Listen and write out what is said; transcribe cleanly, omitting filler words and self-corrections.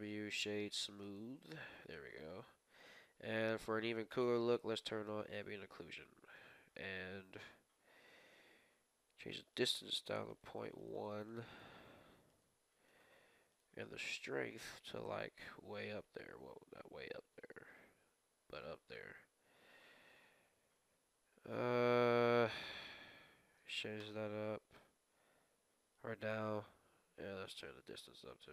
View shade smooth. There we go. And for an even cooler look, let's turn on ambient occlusion. And change the distance down to 0.1. And the strength to like way up there. Whoa, not way up there, but up there. Change that up or down. Yeah, let's turn the distance up too.